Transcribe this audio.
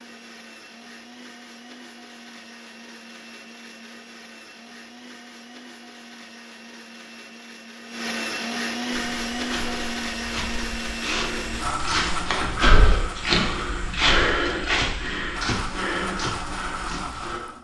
(no speech)